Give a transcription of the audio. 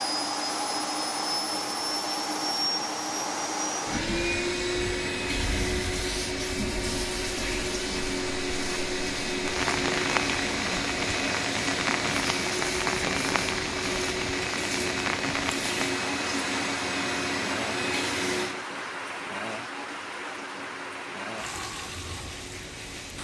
(no speech)